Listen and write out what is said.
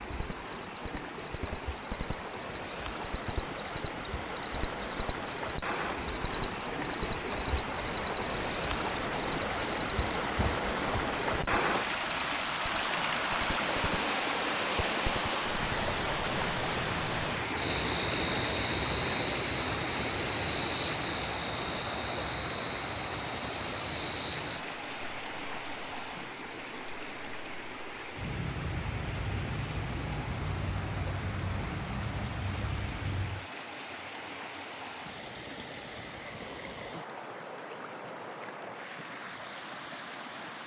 (no speech)